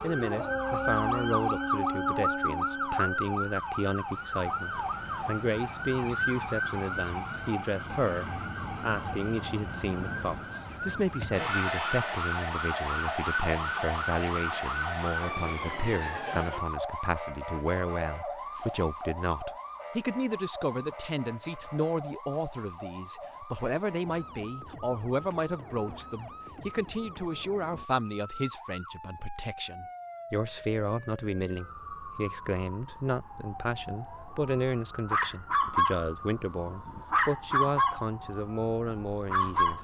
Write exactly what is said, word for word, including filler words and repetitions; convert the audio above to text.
In a minute a farmer rode up to the two pedestrians, panting with actonic excitement, and Grace being a few steps in advance, he addressed her, asking if she had seen the fox. This may be said to be a defect in an individual if he depends for evaluation more upon his appearance than upon his capacity to wear well, which Oak did not. He could neither discover the tendency nor the author of these, but whatever they might be, or whoever might have broached them, he continued to assure our family of his friendship and protection. Your sphere ought not to be middling, he exclaimed, not in passion, but in earnest conviction, to Giles Winterbourne, but she was conscious of more and more uneasiness